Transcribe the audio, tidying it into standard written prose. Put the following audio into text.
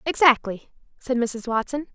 "Exactly," said Mrs. Watson.